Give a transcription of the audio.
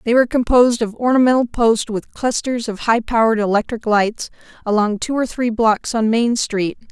They were composed of ornamental posts with clusters of high-powered electric lights along 2 or 3 blocks on Main Street,